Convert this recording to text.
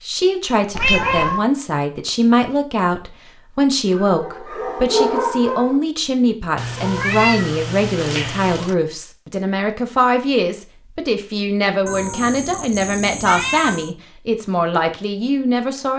She had tried to put them one side that she might look out when she awoke, but she could see only chimney pots and grimy, irregularly tiled roofs. I've been in America 5 years, but if you never were in Canada and never met our Sammy, it's more likely you never saw